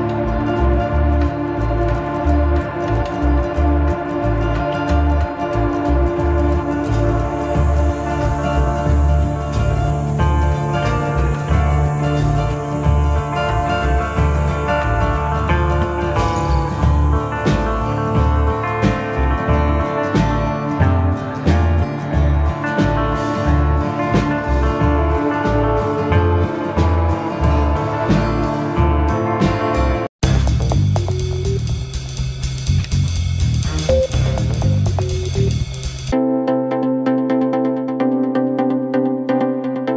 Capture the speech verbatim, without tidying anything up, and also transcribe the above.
(no speech)